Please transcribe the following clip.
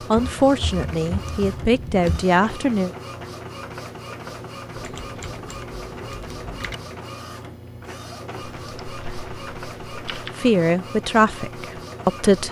Unfortunately, he had picked out the afternoon. Fear with traffic. Opted